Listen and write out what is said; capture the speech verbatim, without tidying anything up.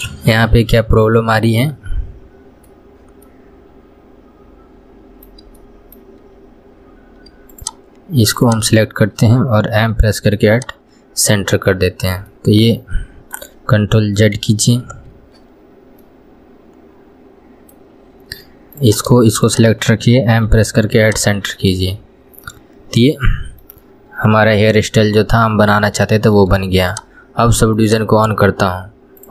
यहाँ पे क्या प्रॉब्लम आ रही है। इसको हम सिलेक्ट करते हैं और एम प्रेस करके ऐड सेंटर कर देते हैं। तो ये कंट्रोल जेड कीजिए, इसको इसको सिलेक्ट रखिए, एम प्रेस करके ऐड सेंटर कीजिए। तो ये हमारा हेयर स्टाइल जो था हम बनाना चाहते थे वो बन गया। अब सब डिवीज़न को ऑन करता हूँ